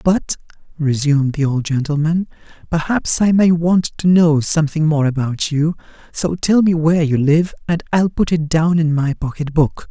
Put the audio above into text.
"But," resumed the old gentleman, "perhaps I may want to know something more about you, so tell me where you live, and I'll put it down in my pocket-book."